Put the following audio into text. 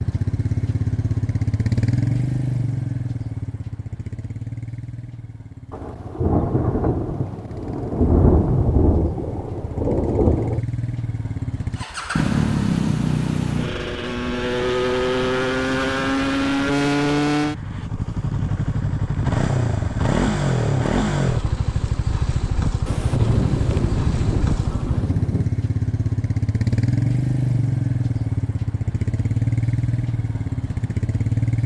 (no speech)